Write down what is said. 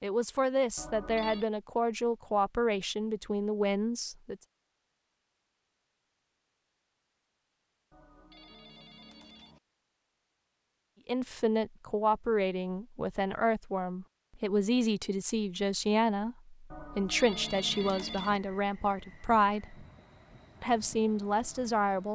It was for this that there had been a cordial cooperation between the winds, infinite cooperating with an earthworm. It was easy to deceive Josiana, entrenched as she was behind a rampart of pride. Have seemed less desirable